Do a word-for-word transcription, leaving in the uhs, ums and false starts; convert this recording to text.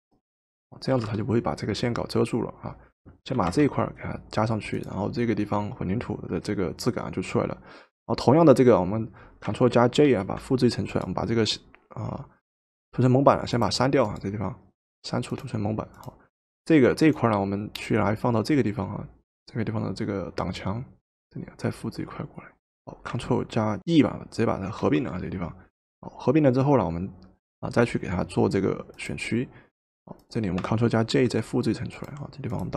这样子它就不会把这个线稿遮住了啊。先把这一块给它加上去，然后这个地方混凝土的这个质感就出来了。然后同样的这个我们 Ctrl 加 J 啊，把复制一层出来，我们把这个啊图层蒙版啊先把它删掉啊，这地方删除图层蒙版。好，这个这一块呢，我们去来放到这个地方啊，这个地方的这个挡墙这里啊，再复制一块过来。好 ，Ctrl 加 E 吧，直接把它合并了啊，这个地方。好，合并了之后呢，我们啊再去给它做这个选区。好，这里我们 Ctrl 加 J 再复制一层出来啊，这地方我们